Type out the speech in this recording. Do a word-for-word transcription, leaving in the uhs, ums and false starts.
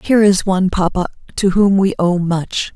Here is one Papa to whom we owe much.